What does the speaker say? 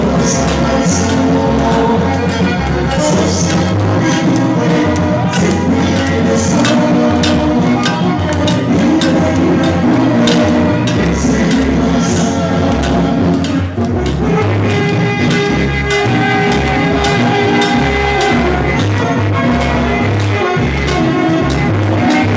(no speech)